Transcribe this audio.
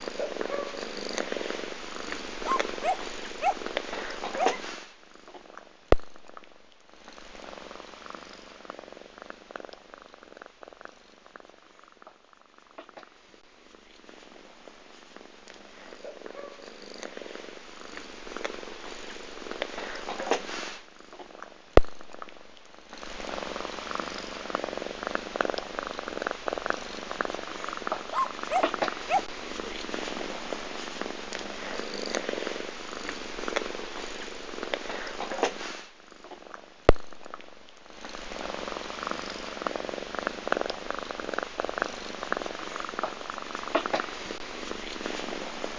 (no speech)